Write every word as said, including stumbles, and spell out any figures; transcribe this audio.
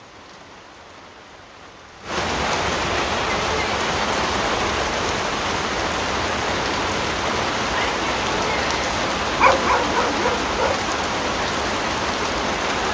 (no speech)